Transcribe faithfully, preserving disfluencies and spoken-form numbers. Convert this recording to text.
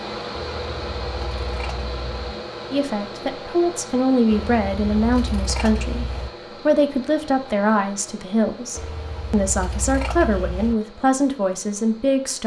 The effect that poets can only be bred in a mountainous country, where they could lift up their eyes to the hills. In this office are clever women with pleasant voices and big,